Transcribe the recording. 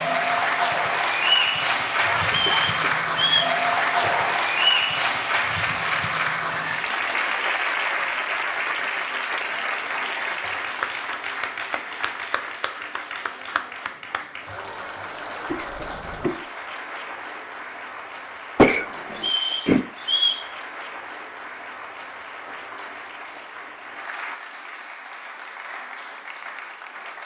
(no speech)